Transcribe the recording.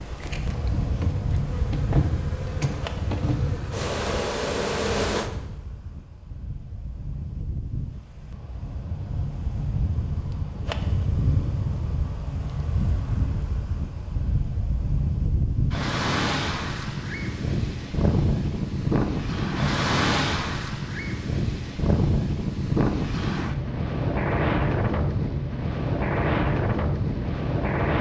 (no speech)